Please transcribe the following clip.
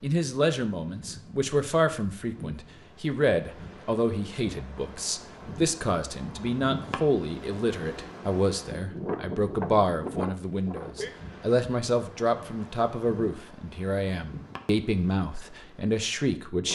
In his leisure moments, which were far from frequent, he read, although he hated books. This caused him to be not wholly illiterate. I was there. I broke a bar of one of the windows. I let myself drop from the top of a roof, and here I am. A gaping mouth, and a shriek which